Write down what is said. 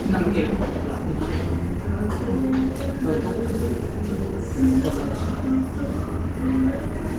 (no speech)